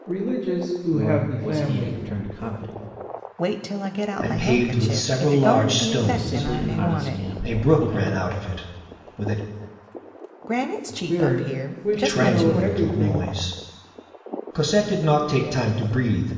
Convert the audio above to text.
Religious who have the family turned confident. Wait till I get out my handkerchief. With several large stones. A brook ran out of it. With it. Granite's cheap up here. Just tranquil noise. Cosette did not take time to breathe.